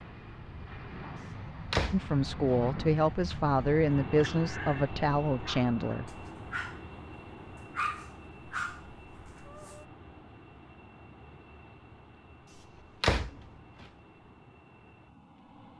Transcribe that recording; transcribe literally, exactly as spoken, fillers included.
from school to help his father in the business of a tallow chandler.